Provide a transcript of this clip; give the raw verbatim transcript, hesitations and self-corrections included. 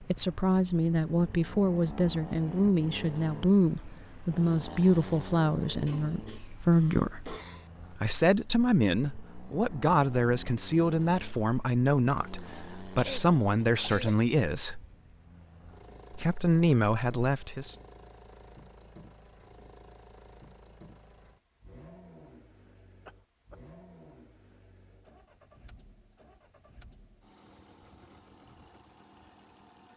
It surprised me that what before was desert and gloomy should now bloom with the most beautiful flowers and verdure. I said to my men, "What god there is concealed in that form I know not, but someone there certainly is." Captain Nemo had left his...